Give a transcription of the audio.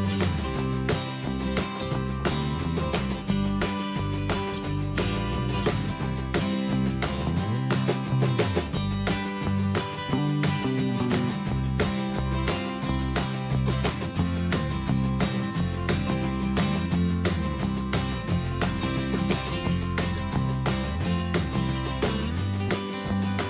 (no speech)